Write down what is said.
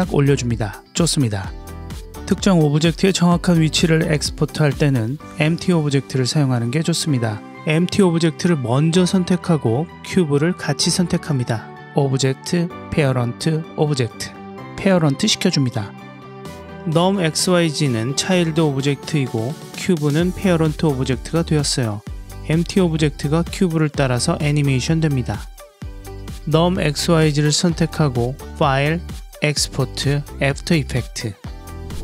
올려줍니다. 좋습니다. 특정 오브젝트의 정확한 위치를 엑스포트할 때는 empty 오브젝트를 사용하는 게 좋습니다. empty 오브젝트를 먼저 선택하고 큐브를 같이 선택합니다. 오브젝트, parent, 오브젝트, parent 시켜줍니다. num xyz는 차일드 오브젝트이고 큐브는 parent 오브젝트가 되었어요. empty 오브젝트가 큐브를 따라서 애니메이션 됩니다. num xyz를 선택하고 파일, export, after effect